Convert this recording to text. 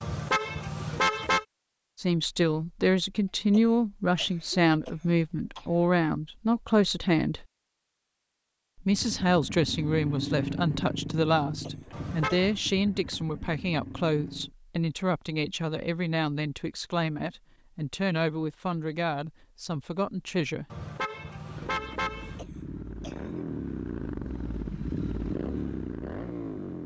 seems still, there is a continual rushing sound of movement all round, not close at hand. Mrs. Hale's dressing-room was left untouched to the last, and there she and Dixon were packing up clothes, and interrupting each other every now and then to exclaim at, and turn over with fond regard, some forgotten treasure.